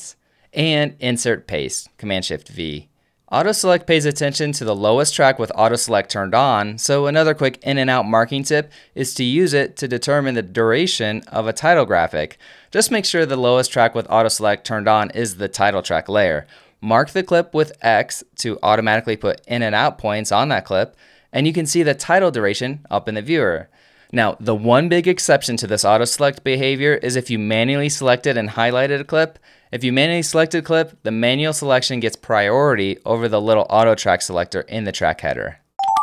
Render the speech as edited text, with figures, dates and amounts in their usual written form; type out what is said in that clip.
and insert paste, Command-Shift-V. Auto-select pays attention to the lowest track with auto-select turned on, so another quick in and out marking tip is to use it to determine the duration of a title graphic. Just make sure the lowest track with auto-select turned on is the title track layer. Mark the clip with X to automatically put in and out points on that clip, and you can see the title duration up in the viewer. Now, the one big exception to this auto-select behavior is if you manually selected and highlighted a clip. If you manually selected a clip, the manual selection gets priority over the little auto track selector in the track header.